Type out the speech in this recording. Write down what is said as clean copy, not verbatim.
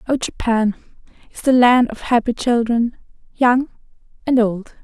Oh, Japan is the land of happy children, young and old.